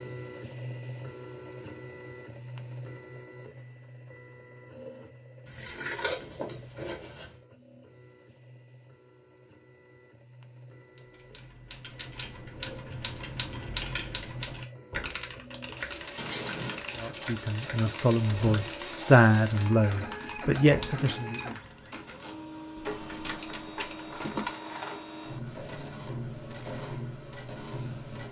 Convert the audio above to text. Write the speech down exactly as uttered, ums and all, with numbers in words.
In a solemn voice, sad and low, but yet sufficiently.